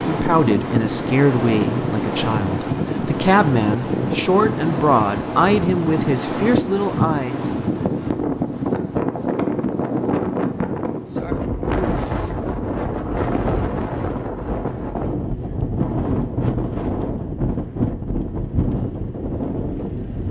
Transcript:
pouted in a scared way like a child. The cabman, short and broad, eyed him with his fierce little eyes.